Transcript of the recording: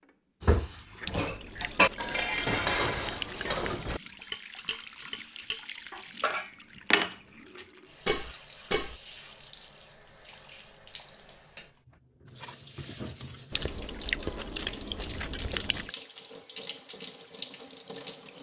(no speech)